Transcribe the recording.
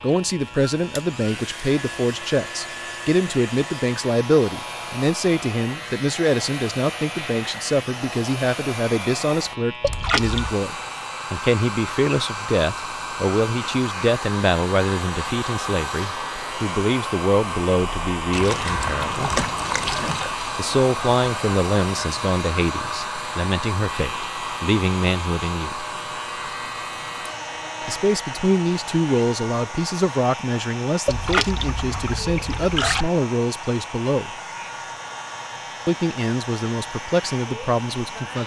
Go and see the president of the bank which paid the forged checks. Get him to admit the bank's liability, and then say to him that Mr. Edison does not think the bank should suffer because he happened to have a dishonest clerk in his employ. And can he be fearless of death, or will he choose death in battle rather than defeat in slavery, who believes the world below to be real and terrible? The soul flying from the limbs has gone to Hades, lamenting her fate, leaving manhood in youth. The space between these two rolls allowed pieces of rock measuring less than 14 inches to descend to other smaller rolls placed below. Conflicting ends was the most perplexing of the problems which confronted